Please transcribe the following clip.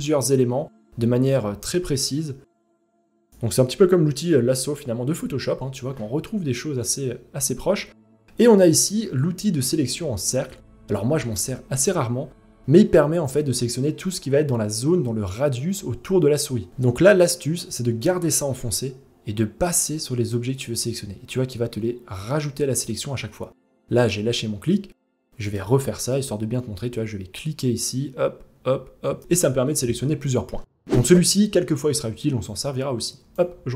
plusieurs éléments de manière très précise. Donc c'est un petit peu comme l'outil lasso finalement de Photoshop, hein, tu vois qu'on retrouve des choses assez proches. Et on a ici l'outil de sélection en cercle. Alors moi je m'en sers assez rarement, mais il permet en fait de sélectionner tout ce qui va être dans la zone, dans le radius autour de la souris. Donc là l'astuce c'est de garder ça enfoncé et de passer sur les objets que tu veux sélectionner. Et tu vois qu'il va te les rajouter à la sélection à chaque fois. Là j'ai lâché mon clic, je vais refaire ça histoire de bien te montrer, tu vois je vais cliquer ici, hop, hop, hop, et ça me permet de sélectionner plusieurs points. Donc celui-ci, quelquefois il sera utile, on s'en servira aussi. Hop,